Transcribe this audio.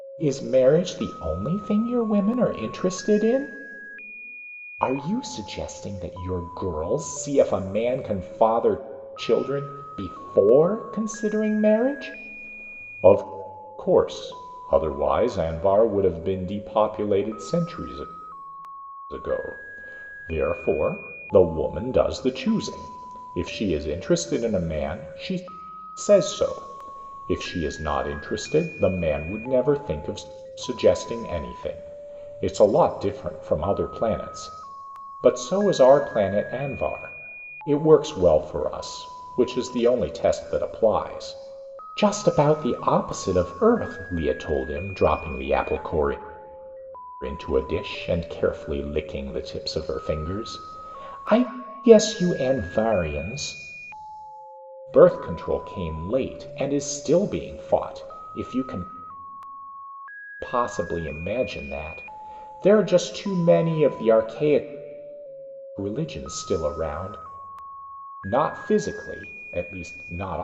Is marriage the only thing your women are interested in? Are you suggesting that your girls see if a man can father children before considering marriage? Of course. Otherwise, Anvar would have been depopulated centuries ago. Therefore, the woman does the choosing. If she is interested in a man, she says so. If she is not interested, the man would never think of suggesting anything. It's a lot different from other planets. But so is our planet Anvar. It works well for us, which is the only test that applies. Just about the opposite of Earth, Leah told him, dropping the apple core into a dish and carefully licking the tips of her fingers. I guess you Anvarians. Birth control came late and is still being fought, if you can possibly imagine that. There are just too many of the archaic religions still around. Not physically, at least not